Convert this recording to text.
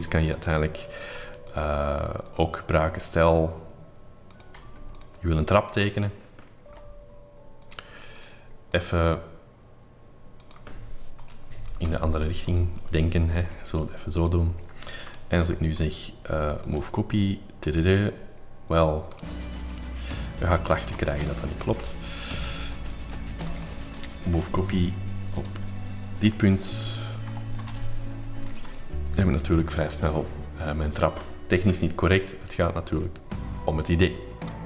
kan je uiteindelijk ook gebruiken. Stel, je wil een trap tekenen. Even in de andere richting denken. Hè. Zullen we het even zo doen. En als ik nu zeg move copy, wel, je gaat klachten krijgen dat dat niet klopt. Move copy op dit punt. Dan heb ik natuurlijk vrij snel mijn trap. Technisch niet correct, het gaat natuurlijk om het idee.